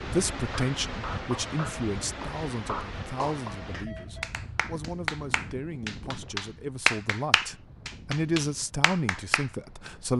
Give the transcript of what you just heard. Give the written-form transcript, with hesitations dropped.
This pretension, which influenced thousands upon thousands of believers, was one of the most daring impostures that ever saw the light. And it is astounding to think that, so